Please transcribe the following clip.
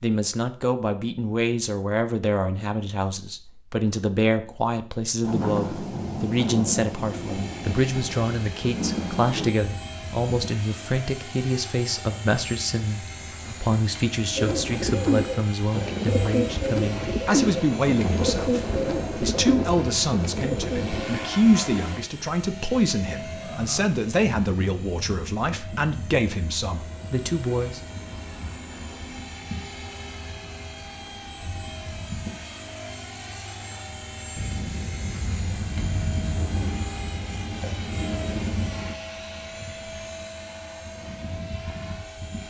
They must not go by beaten ways or wherever there are inhabited houses, but into the bare, quiet places of the globe, the regions set apart for them. The bridge was drawn and the gates clashed together, almost into the frantic, hideous face of Master Simeon, upon whose features showed streaks of blood from his wound and rage coming. As he was bewailing himself, his 2 elder sons came to him and accused the youngest of trying to poison him, and said that they had the real water of life, and gave him some. The 2 boys,